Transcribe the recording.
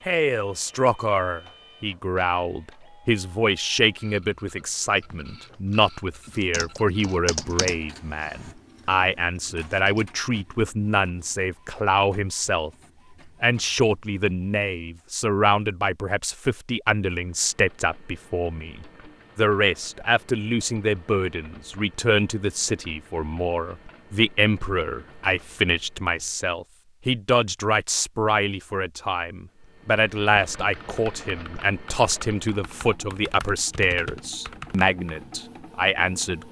"Hail, Strokkar," he growled, his voice shaking a bit with excitement, not with fear, for he were a brave man. I answered that I would treat with none save Clow himself, and shortly the knave, surrounded by perhaps 50 underlings, stepped up before me. The rest, after loosing their burdens, returned to the city for more. The Emperor I finished myself. He dodged right spryly for a time, but at last I caught him and tossed him to the foot of the upper stairs. "Magnet," I answered